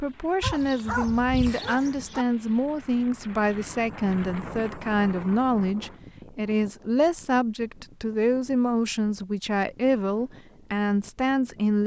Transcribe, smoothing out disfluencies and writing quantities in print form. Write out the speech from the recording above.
proportion as the mind understands more things by the second and third kind of knowledge, it is less subject to those emotions which are evil, and stands in